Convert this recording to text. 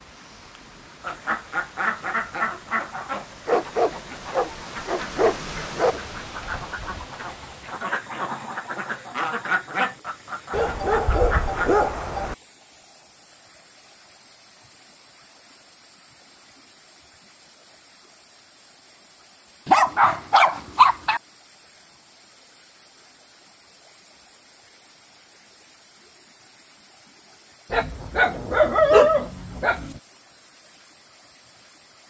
(no speech)